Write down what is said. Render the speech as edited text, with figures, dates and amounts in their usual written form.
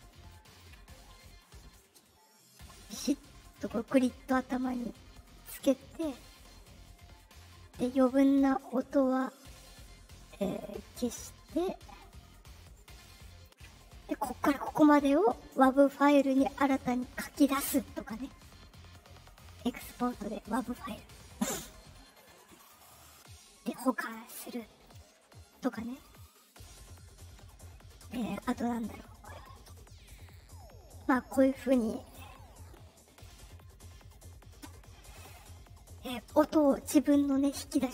ビシッとこうクリッと頭につけて、で余分な音は、消して、でこっからここまでを WAV ファイルに新たに書き出すとかね。エクスポートで WAV ファイルで保管するとかね。あとなんだろう。まあこういう風に、音を自分のね引き出し